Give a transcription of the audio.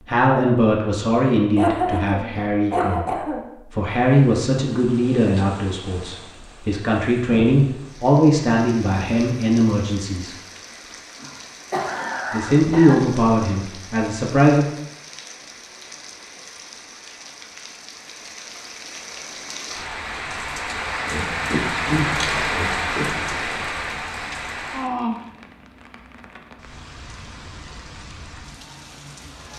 Hal and Bert were sorry indeed to have Harry go, for Harry was such a good leader in outdoor sports, his country training always standing by him in emergencies. They simply overpowered him. As a surprise,